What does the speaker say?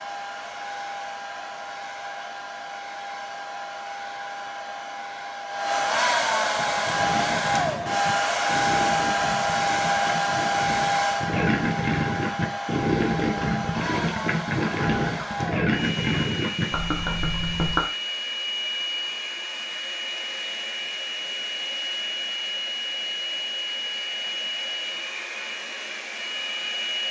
(no speech)